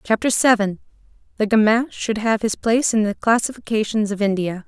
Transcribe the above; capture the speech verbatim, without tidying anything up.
Chapter seven. The Gamin should have his place in the classifications of India.